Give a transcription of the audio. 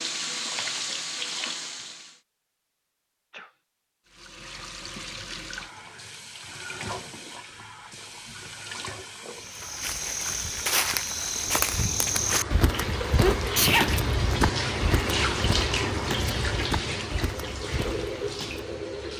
(no speech)